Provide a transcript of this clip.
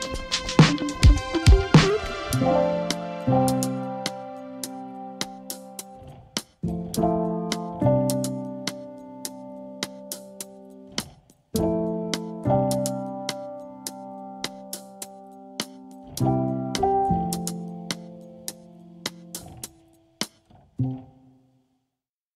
(no speech)